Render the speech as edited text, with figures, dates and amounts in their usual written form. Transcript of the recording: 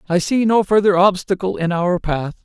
I see no further obstacle in our path.